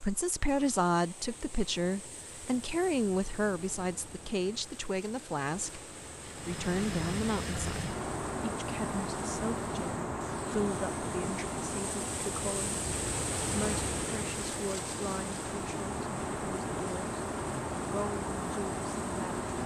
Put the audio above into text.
Princess Parizade took the pitcher, and carrying with her, besides the cage, the twig, and the flask, returned down the mountainside. Each cabinet self-jar filled up the intricacies of the column. Most precious woods lying through shelves and doors, gold and jewels and lamps